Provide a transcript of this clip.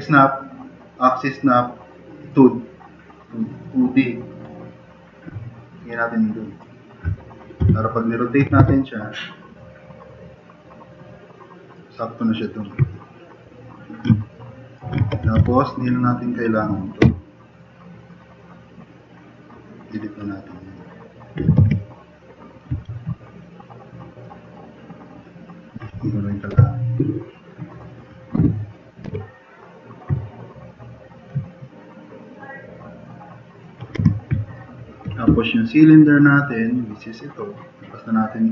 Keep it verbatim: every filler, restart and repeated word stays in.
snap, axis snap, two D. Tingnan natin dun. Para pag ni-rotate natin siya, sakto na siya dun. Tapos, hindi na natin kailangan ito. Delete na natin. Ito na yung kailangan. Tapos yung cylinder natin, which is ito, basta natin